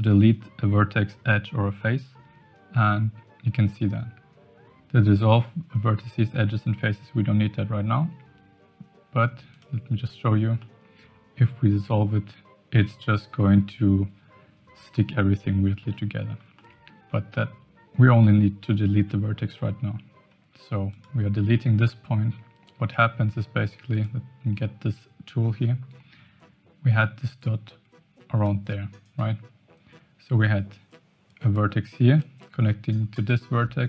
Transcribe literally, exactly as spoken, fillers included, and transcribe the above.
delete a vertex, edge or a face, and you can see that. The dissolve vertices, edges and faces, we don't need that right now, but let me just show you. If we dissolve it, it's just going to stick everything weirdly together, but that we only need to delete the vertex right now. So we are deleting this point. What happens is basically, let me get this tool here. We had this dot around there, right? So we had a vertex here connecting to this vertex,